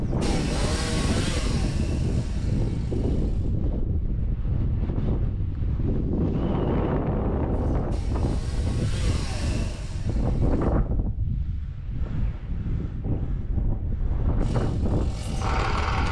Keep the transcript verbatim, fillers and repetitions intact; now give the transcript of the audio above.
(no speech)